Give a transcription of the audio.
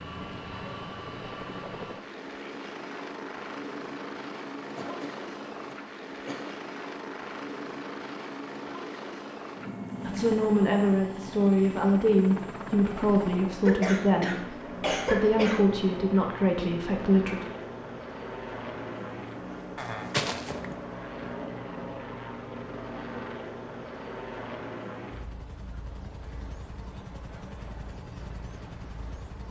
Had Sir Norman ever read the story of Aladdin, he would probably have thought of it then, but the young courtier did not greatly affect literature.